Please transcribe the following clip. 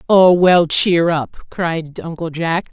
"Oh, well, cheer up," cried Uncle Jack.